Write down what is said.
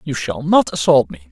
You shall not assault me.